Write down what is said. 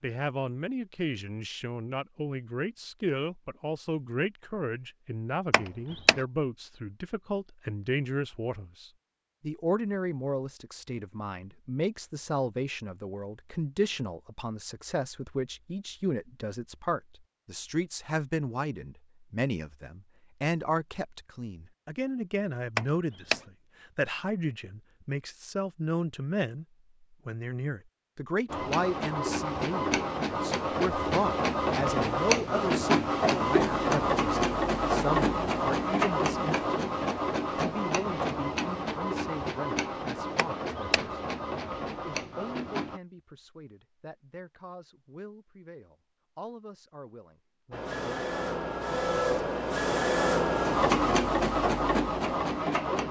They have on many occasions shown not only great skill, but also great courage in navigating their boats through difficult and dangerous waters. The ordinary moralistic state of mind makes the salvation of the world conditional upon the success with which each unit does its part. The streets have been widened, many of them, and are kept clean. Again and again I have noted this thing, that hydrogen makes itself known to men when they're near it. The great YMCA movements were thronged as in no other city Some are even disconnected to be willing to be in unsafe remedy as far as their person. If only they can be persuaded that their cause will prevail. All of us are willing.